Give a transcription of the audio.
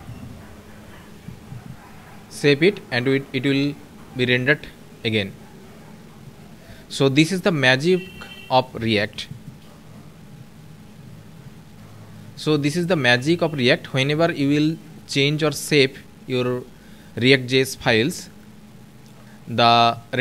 save it, and it will be rendered again. So this is the magic of React. So this is the magic of React. Whenever you will change or save your React.js files, the